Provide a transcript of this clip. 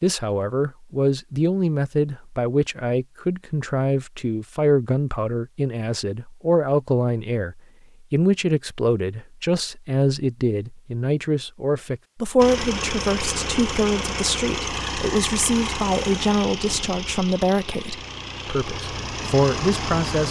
This, however, was the only method by which I could contrive to fire gunpowder in acid or alkaline air, in which it exploded just as it did in nitrous or fixed. Before it had traversed 2/3 of the street, it was received by a general discharge from the barricade. Purpose. For this process